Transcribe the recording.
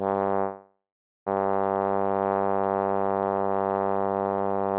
(no speech)